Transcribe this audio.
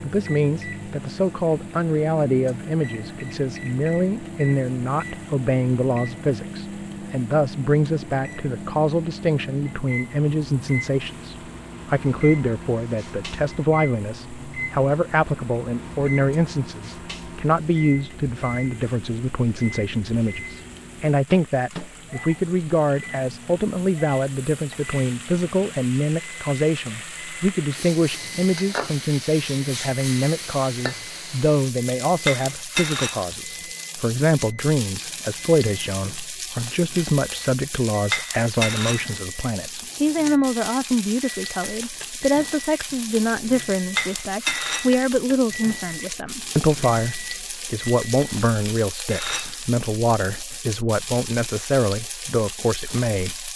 This means that the so-called unreality of images consists merely in their not obeying the laws of physics, and thus brings us back to the causal distinction between images and sensations. I conclude, therefore, that the test of liveliness, however applicable in ordinary instances, cannot be used to define the differences between sensations and images. And I think that, if we could regard as ultimately valid the difference between physical and mnemic causation, we could distinguish images from sensations as having mnemic causes, though they may also have physical causes. For example, dreams, as Freud has shown, are just as much subject to laws as are the motions of the planets. These animals are often beautifully colored, but as the sexes do not differ in this respect, we are but little concerned with them. Mental fire is what won't burn real sticks. Mental water is what won't necessarily, though of course it may,